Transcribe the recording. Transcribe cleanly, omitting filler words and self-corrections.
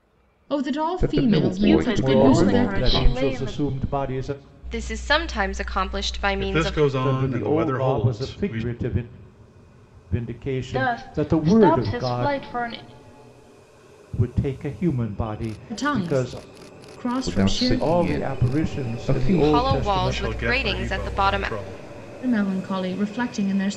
Oh, that all females may take advantage of their Angel's assumed body is a... This is sometimes accomplished by means of... If this goes on and the weather holds... was a figurative vindication that the word of God would take a human body because all the apparitions of the Old Testament... Hollow walls with gratings at the bottom... Melancholy reflecting in their